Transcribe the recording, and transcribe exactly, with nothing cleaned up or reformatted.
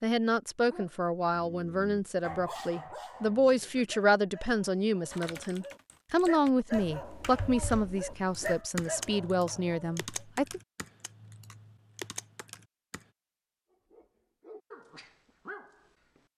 They had not spoken for a while when Vernon said abruptly, "The boy's future rather depends on you, Miss Middleton. Come along with me. Pluck me some of these cowslips and the speedwells near them. I think..."